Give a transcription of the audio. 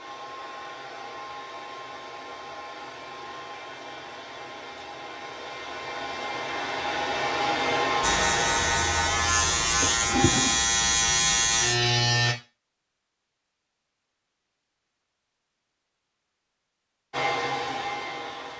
(no speech)